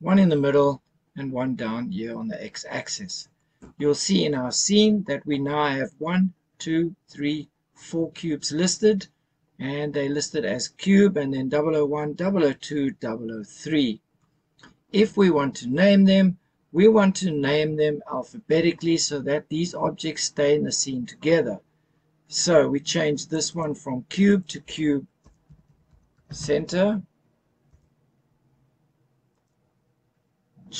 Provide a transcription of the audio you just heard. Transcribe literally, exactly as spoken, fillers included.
one in the middle, and one down here on the x-axis. You'll see in our scene that we now have one, two, three, four cubes listed, and they're listed as cube and then double oh one, double oh two, double oh three. If we want to name them, we want to name them alphabetically so that these objects stay in the scene together. So we change this one from cube to cube center.